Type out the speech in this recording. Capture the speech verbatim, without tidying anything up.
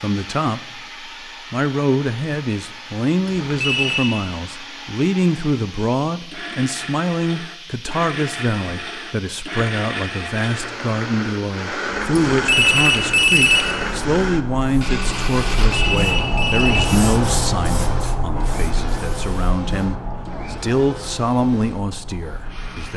From the top, my road ahead is plainly visible for miles, leading through the broad and smiling Cattargus Valley that is spread out like a vast garden below, through which Cattargus Creek slowly winds its tortuous way. There is no sign of it on the faces that surround him. Still solemnly austere